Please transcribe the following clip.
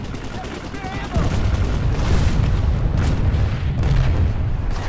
(no speech)